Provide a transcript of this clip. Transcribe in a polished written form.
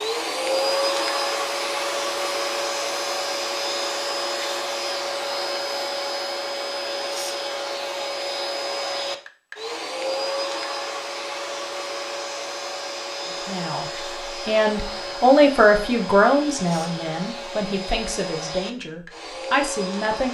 And only for a few groans now and then, when he thinks of his danger, I see nothing